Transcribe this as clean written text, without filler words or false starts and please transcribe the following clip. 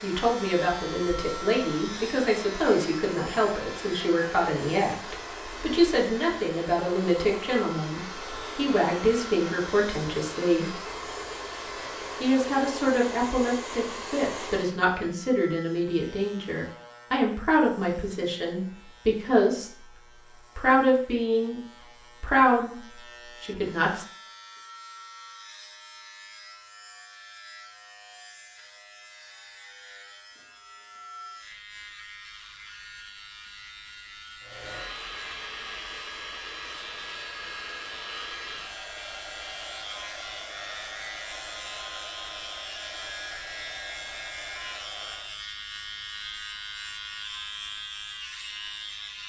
You told me about the lunatic lady because I suppose you could not help it, since you were caught in the act. But you said nothing about a lunatic gentleman." He wagged his finger portentously. "He has had a sort of epileptic fit, but is not considered in immediate danger. I am proud of my position, because proud of being proud." She could not